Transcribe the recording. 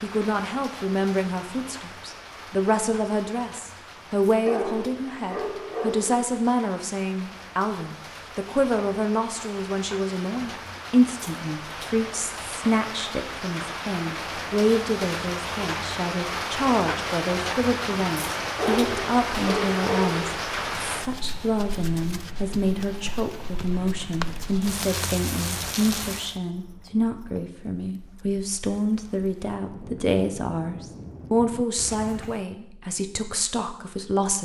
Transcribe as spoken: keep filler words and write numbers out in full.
He could not help remembering her footsteps, the rustle of her dress, her way of holding her head, her decisive manner of saying, "Alvin," the quiver of her nostrils when she was annoyed. Instantly, Fruits snatched it from his hand, waved it over his head, shouted, "Charge, brother, fill up the ranks." He looked up into her eyes. Such love in them as made her choke with emotion, and he said faintly, "Mister Shen, do not grieve for me. We have stormed the redoubt. The day is ours." Mournful, silent way, as he took stock of his losses.